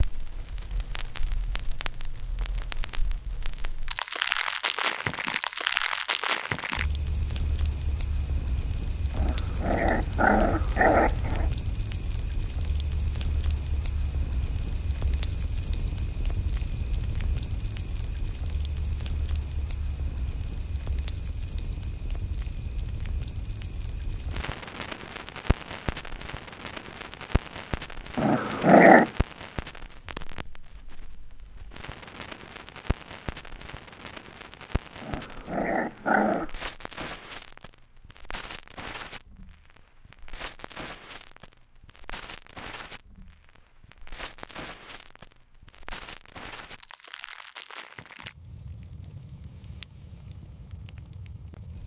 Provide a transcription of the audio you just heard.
(no speech)